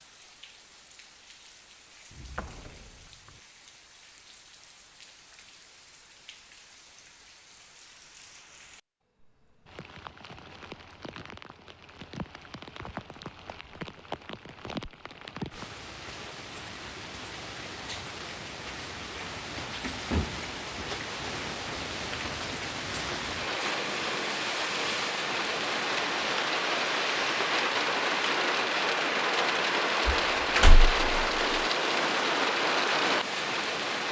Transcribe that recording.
(no speech)